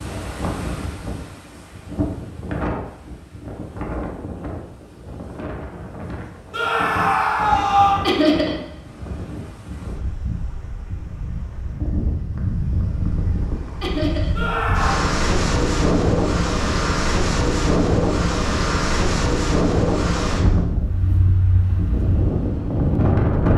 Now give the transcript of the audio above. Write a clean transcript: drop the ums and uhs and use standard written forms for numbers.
(no speech)